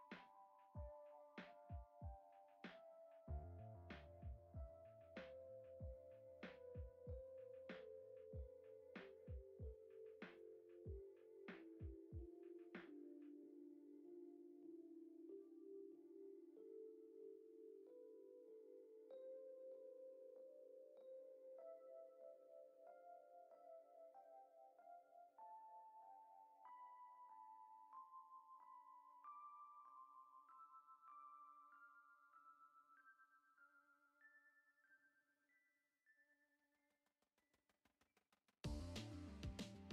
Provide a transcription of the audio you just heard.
(no speech)